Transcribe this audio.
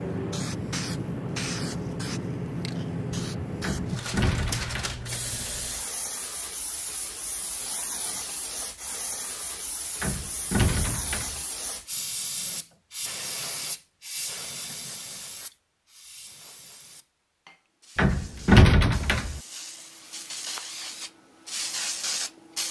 (no speech)